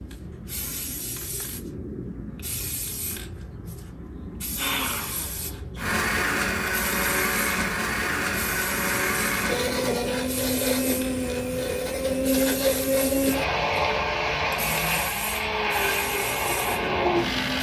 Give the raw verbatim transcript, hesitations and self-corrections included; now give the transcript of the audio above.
(no speech)